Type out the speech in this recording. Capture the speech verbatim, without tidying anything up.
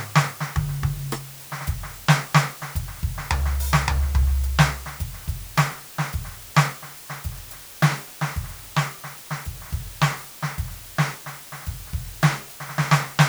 (no speech)